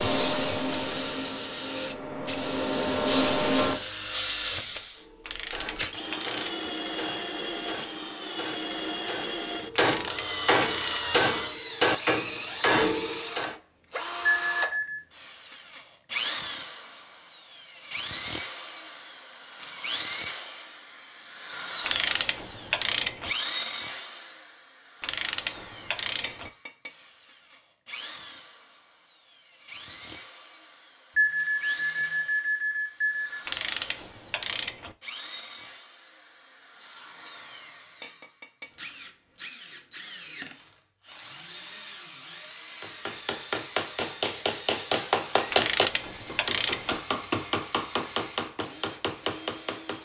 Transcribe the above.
(no speech)